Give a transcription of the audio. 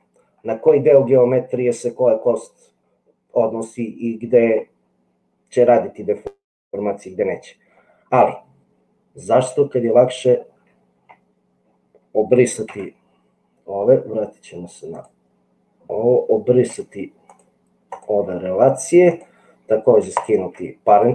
na koji deo geometrije se koja kost odnosi i gde će raditi deformacije, gde neće. Ali, zašto kad je lakše obrisati ove, vratit ćemo se na ovo, obrisati ove relacije, takođe skinuti parent